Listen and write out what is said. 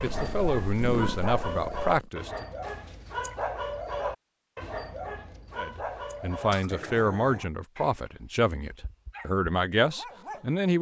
It's the fellow who knows enough about practice and finds a fair margin of profit in shoving it. Hurt him, I guess, and then he